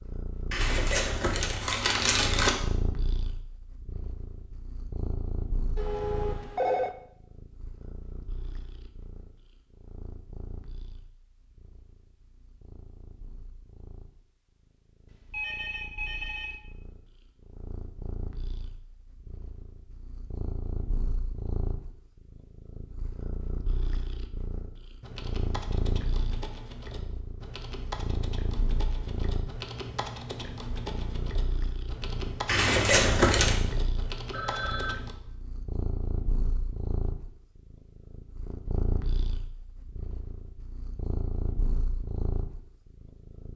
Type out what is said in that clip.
(no speech)